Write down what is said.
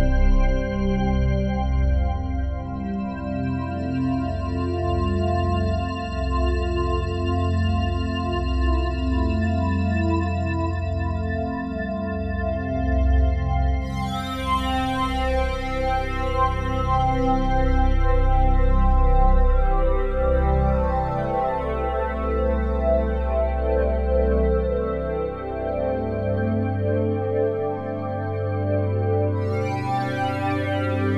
(no speech)